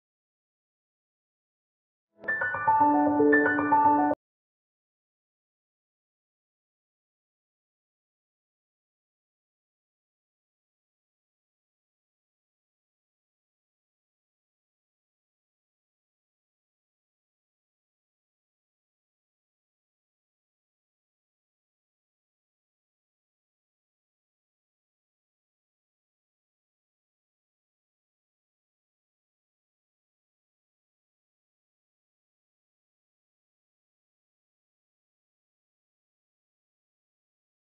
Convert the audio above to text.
(no speech)